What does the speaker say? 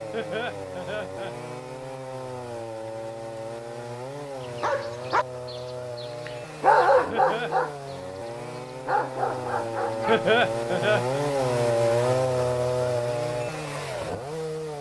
(no speech)